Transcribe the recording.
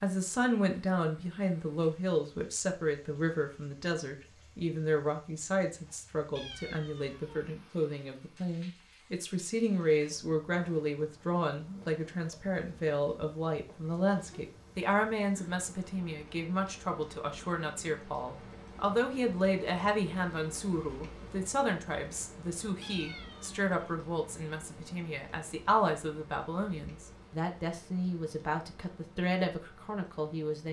As the sun went down behind the low hills which separate the river from the desert, even their rocky sides had struggled to emulate the verdant clothing of the plain. Its receding rays were gradually withdrawn like a transparent veil of light from the landscape. The Aramaeans of Mesopotamia gave much trouble to Ashur-natsir-pal. Although he had laid a heavy hand on Suru, the southern tribes, the Suhi, stirred up revolts in Mesopotamia as the allies of the Babylonians. That destiny was about to cut the thread of a chronicle he was then